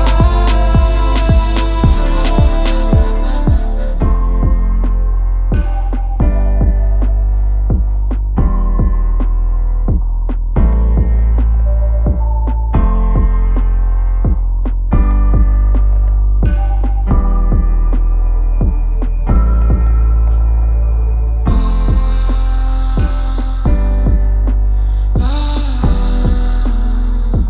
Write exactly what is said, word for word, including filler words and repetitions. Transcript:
(no speech)